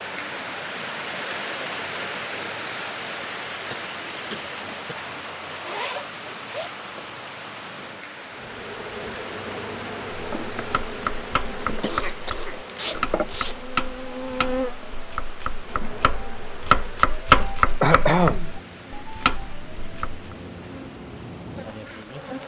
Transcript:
(no speech)